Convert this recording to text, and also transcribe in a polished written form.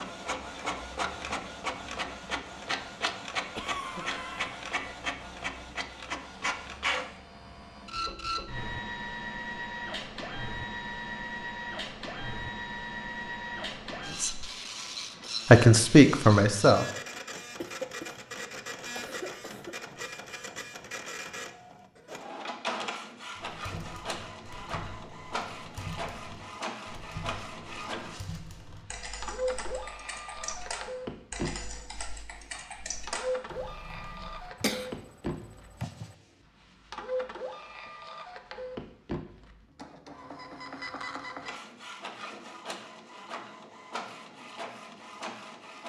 I can speak for myself.